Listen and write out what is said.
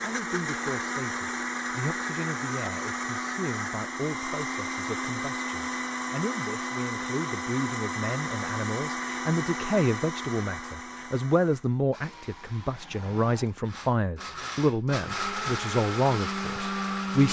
As before stated, the oxygen of the air is consumed by all processes of combustion, and in this we include the breathing of men and animals and the decay of vegetable matter, as well as the more active combustion arising from fires. Little men, which is all wrong of course. We